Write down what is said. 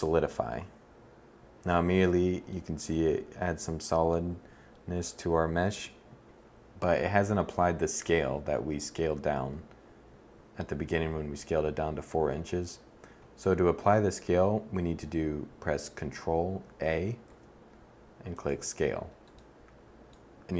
solidify. Now immediately you can see it adds some solidness to our mesh, but it hasn't applied the scale that we scaled down at the beginning when we scaled it down to 4 inches. So to apply the scale, we need to press Control A and click Scale. And